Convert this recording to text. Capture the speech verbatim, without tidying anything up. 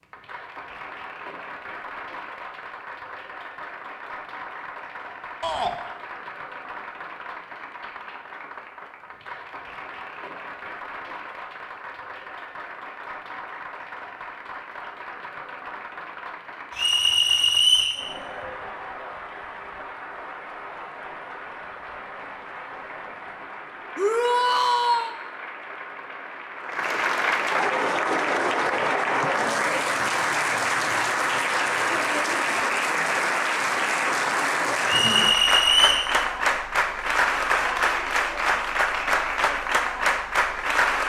(no speech)